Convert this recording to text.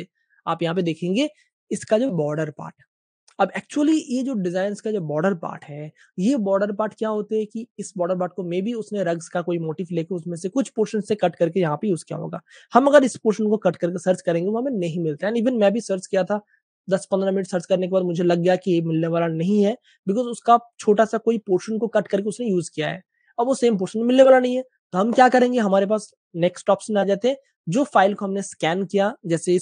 आप यहाँ पे देखेंगे इसका जो बॉर्डर पार्ट, अब एक्चुअली ये जो डिजाइन का जो बॉर्डर पार्ट है, ये बॉर्डर पार्ट क्या होते हैं कि इस बॉर्डर पार्ट को मे बी उसने रग्स का कोई मोटिव लेके उसमें से कुछ पोर्शन से कट करके यहाँ पे यूज किया होगा। हम अगर इस पोर्शन को कट करके सर्च करेंगे वो हमें नहीं मिलता है। इवन मैं भी सर्च किया था, 10-15 मिनट सर्च करने के बाद मुझे लग गया कि ये मिलने वाला नहीं है, बिकॉज उसका छोटा सा कोई पोर्शन को कट करके उसने यूज किया है। अब वो सेम पोर्शन मिलने वाला नहीं है, तो हम क्या करेंगे, हमारे पास नेक्स्ट ऑप्शन आ जाते हैं, जो फाइल को हमने स्कैन किया, जैसे